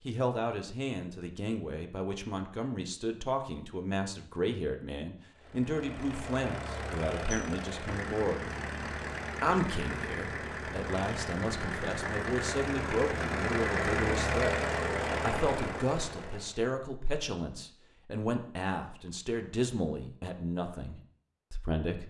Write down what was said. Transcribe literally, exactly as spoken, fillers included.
He held out his hand to the gangway by which Montgomery stood talking to a massive gray-haired man in dirty blue flannels who had apparently just come aboard. "I'm king here." At last, I must confess, my voice suddenly broke in the middle of a vigorous threat. I felt a gust of hysterical petulance and went aft and stared dismally at nothing. "Prendick,"